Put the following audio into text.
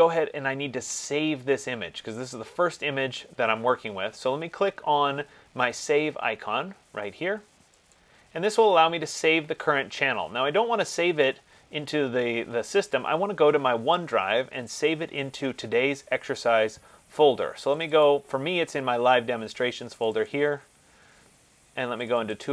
go ahead and I need to save this image because this is the first image that I'm working with. So let me click on my save icon right here. And this will allow me to save the current channel. Now I don't want to save it into the system. I want to go to my OneDrive and save it into today's exercise folder. So let me go, for me it's in my live demonstrations folder here. And let me go into